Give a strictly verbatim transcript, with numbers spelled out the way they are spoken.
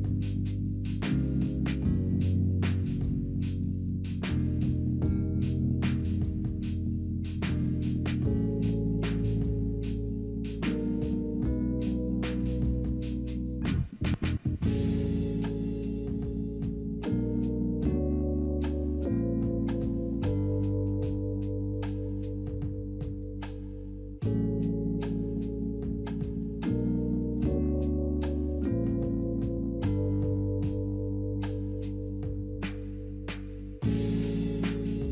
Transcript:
(no speech)